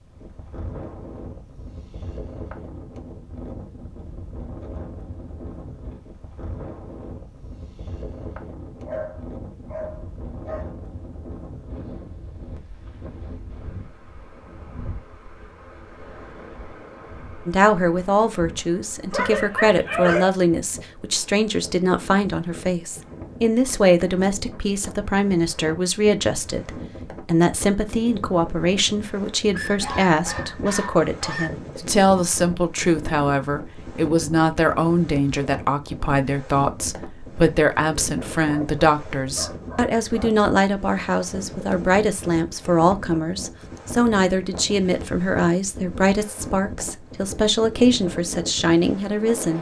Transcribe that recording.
Endow her with all virtues, and to give her credit for a loveliness which strangers did not find on her face. In this way the domestic peace of the Prime Minister was readjusted, and that sympathy and cooperation for which he had first asked was accorded to him. To tell the simple truth, however, it was not their own danger that occupied their thoughts, but their absent friend, the doctor's. But as we do not light up our houses with our brightest lamps for all comers, so neither did she emit from her eyes their brightest sparks, till special occasion for such shining had arisen.